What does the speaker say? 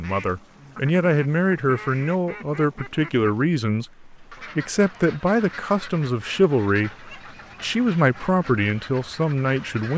mother, and yet I had married her for no other particular reasons, except that by the customs of chivalry, she was my property until some knight should win